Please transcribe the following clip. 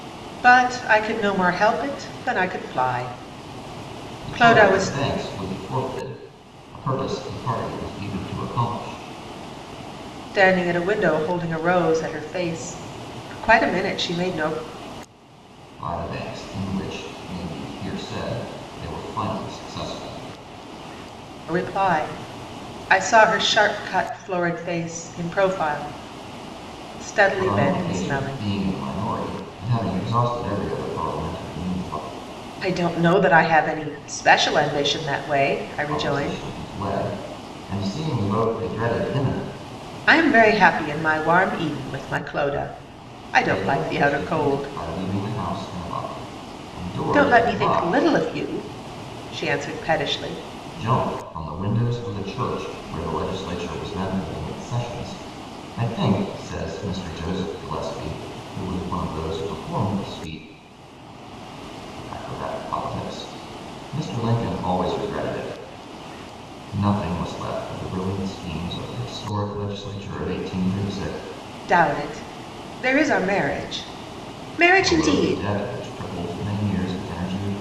But I could no more help it than I could fly. Clodagh was thanks for the forfeit, a purpose the party was eager to accomplish. Standing at a window holding a rose at her face, for quite a minute she made no events in which, may be here said, they were finally successful. A reply. I saw her sharp-cut, florid face in profile, steadily bent and smelling. Being a minority and having exhausted every other parliamentary means. I don't know that I have any special ambition that way, I rejoined. And seeing the vote they dreaded imminent. I am very happy in my warm Eden with my Clodagh. I don't like the outer cold. Don't let me think little of you, she answered pettishly. Jumped from the windows of the church where the legislature was then holding its sessions. I think, says Mr. Joseph Gillespie, who was one of those who performed this feat, acrobatic politics, Mr. Lincoln always regretted it. Nothing was left of the brilliant schemes of the historic legislature of 1836. Doubt it. There is our marriage. Marriage indeed.